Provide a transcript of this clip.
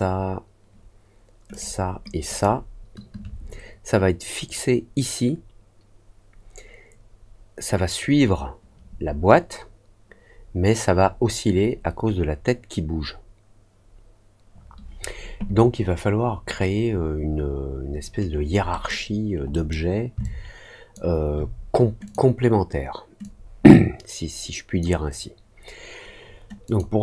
ça, ça et ça. Ça va être fixé ici. Ça va suivre la boîte, mais ça va osciller à cause de la tête qui bouge. Donc il va falloir créer une espèce de hiérarchie d'objets complémentaires, si je puis dire ainsi. Donc pour